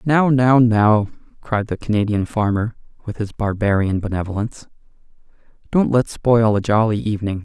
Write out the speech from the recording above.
"Now, now, now," cried the Canadian farmer, with his barbarian benevolence. "Don't let's spoil a jolly evening.